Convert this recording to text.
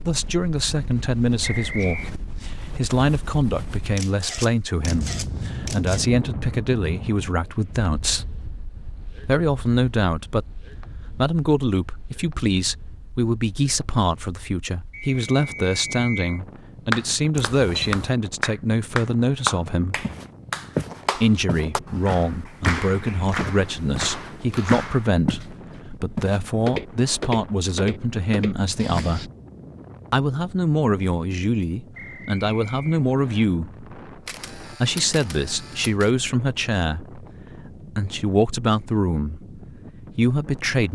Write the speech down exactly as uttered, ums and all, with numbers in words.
Thus, during the second ten minutes of his walk, his line of conduct became less plain to him, and as he entered Piccadilly he was racked with doubts. Very often, no doubt, but, Madame Gordeloup, if you please, we will be geese apart for the future. He was left there standing, and it seemed as though she intended to take no further notice of him. Injury, wrong, and broken-hearted wretchedness he could not prevent, but therefore this part was as open to him as the other. I will have no more of your Julie, and I will have no more of you. As she said this, she rose from her chair, and she walked about the room. You have betrayed